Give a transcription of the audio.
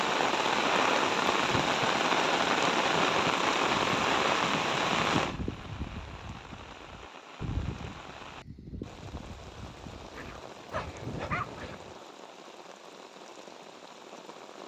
(no speech)